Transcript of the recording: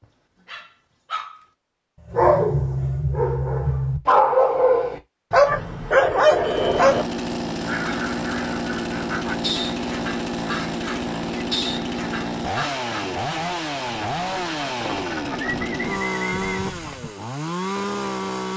(no speech)